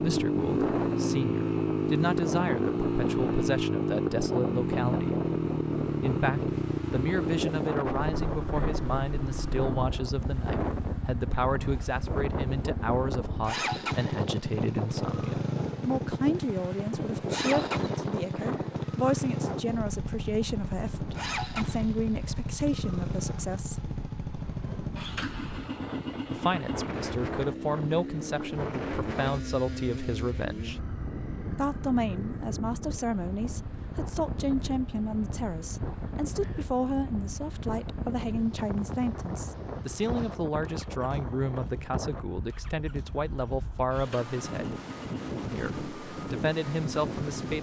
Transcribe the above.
Mr. Gould, Sr., did not desire the perpetual possession of that desolate locality. In fact, the mere vision of it arising before his mind in the still watches of the night had the power to exasperate him into hours of hot and agitated insomnia. A more kindly audience would have cheered Patsy the Echo, voicing its generous appreciation of her effort and sanguine expectation of her success. The finance minister could have formed no conception of the profound subtlety of his revenge. Garth Dalmain, as master of ceremonies, had sought Jane Champion on the terrace, and stood before her in the soft light of the hanging Chinese lanterns. The ceiling of the largest drawing room of the Casa Gould extended its white level far above his head. Here, defended himself from the spate